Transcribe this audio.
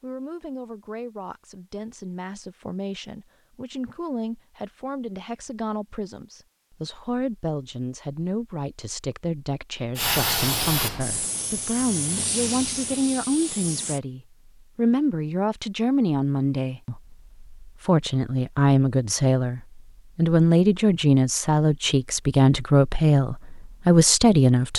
We were moving over gray rocks of dense and massive formation, which in cooling had formed into hexagonal prisms. Those horrid Belgians had no right to stick their deck chairs just in front of her. But Brownie, you'll want to be getting your own things ready. Remember, you're off to Germany on Monday. Fortunately, I am a good sailor, and when Lady Georgina's sallow cheeks began to grow pale, I was steady enough to